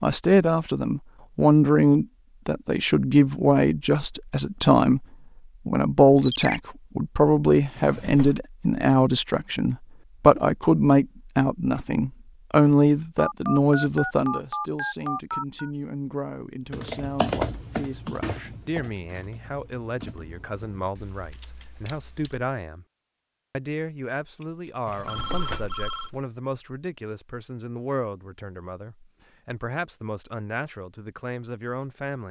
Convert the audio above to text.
I stared after them, wondering that they should give way just at a time when a bold attack would probably have ended in our destruction. But I could make out nothing, only that the noise of the thunder still seemed to continue and grow into a sound like a fierce rush. Dear me, Annie, how illegibly your cousin Malden writes, and how stupid I am. My dear, you absolutely are, on some subjects, one of the most ridiculous persons in the world, returned her mother, and perhaps the most unnatural to the claims of your own family.